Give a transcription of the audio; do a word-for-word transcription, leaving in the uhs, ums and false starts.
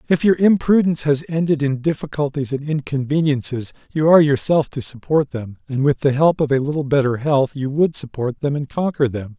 If your imprudence has ended in difficulties and inconveniences, you are yourself to support them, and with the help of a little better health you would support them and conquer them.